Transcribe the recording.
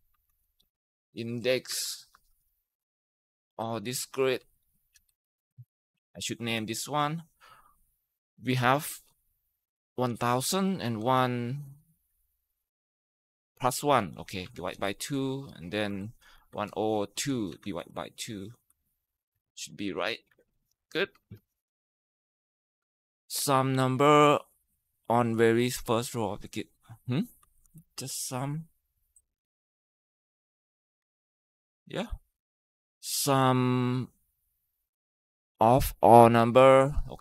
index or discrete. I should name this one. We have 1001 plus 1, okay, divide by 2, and then 102 divided by 2. Should be right. Good. Some number on very first row of the kit. Just some. Yeah. Sum of all number. Okay.